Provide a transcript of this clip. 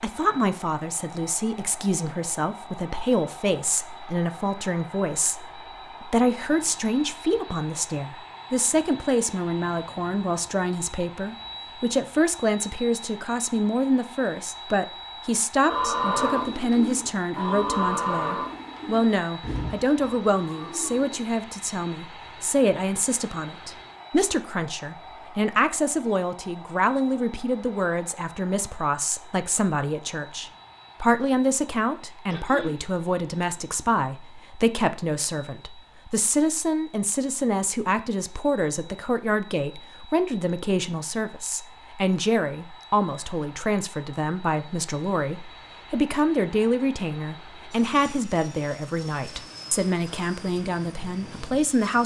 "I thought my father," said Lucy, excusing herself with a pale face and in a faltering voice, "that I heard strange feet upon the stair." "The second place," murmured Malicorne, whilst drying his paper, "which at first glance appears to cost me more than the first, but—" He stopped and took up the pen in his turn and wrote to Montalais. "Well, no, I don't overwhelm you. Say what you have to tell me. Say it, I insist upon it." Mr. Cruncher, in an access of loyalty, growlingly repeated the words after Miss Pross, like somebody at church. Partly on this account, and partly to avoid a domestic spy, they kept no servant. The citizen and citizeness who acted as porters at the courtyard gate rendered them occasional service, and Jerry, almost wholly transferred to them by Mr. Lorry, had become their daily retainer, and had his bed there every night. Said Manicamp, laying down the pen. "A place in the house